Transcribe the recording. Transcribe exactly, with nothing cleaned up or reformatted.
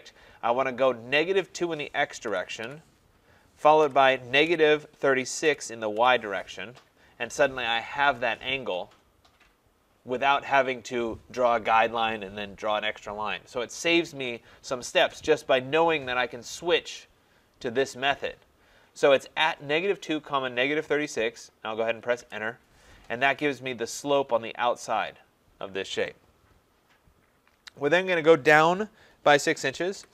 I want to go negative two in the x direction, followed by negative thirty-six in the y direction, and suddenly I have that angle without having to draw a guideline and then draw an extra line. So it saves me some steps just by knowing that I can switch to this method. So it's at negative two comma negative thirty-six. I'll go ahead and press enter, and that gives me the slope on the outside of this shape. We're then going to go down by six inches.